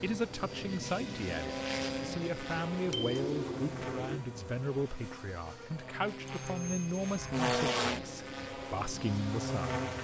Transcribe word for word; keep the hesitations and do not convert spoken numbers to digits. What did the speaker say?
It is a touching sight, he added, to see a family of whales grouped around its venerable patriarch and couched upon an enormous block of ice, basking in the sun.